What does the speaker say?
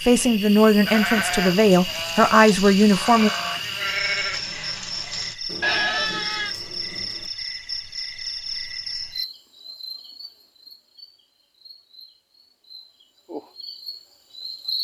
facing the northern entrance to the Vale. Her eyes were uniformly